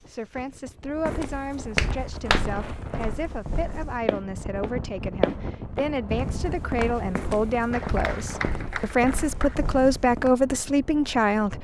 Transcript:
Sir Francis threw up his arms and stretched himself as if a fit of idleness had overtaken him, then advanced to the cradle and pulled down the clothes. Sir Francis put the clothes back over the sleeping child,